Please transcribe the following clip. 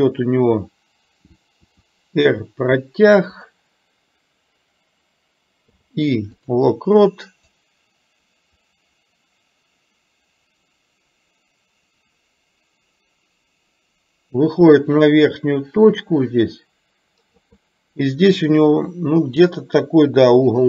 Вот у него R протяг и локрот. Выходит на верхнюю точку здесь. И здесь у него, ну, где-то такой, да, угол